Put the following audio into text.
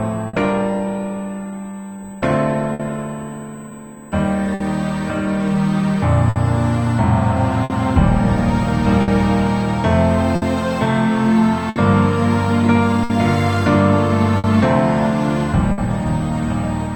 (no speech)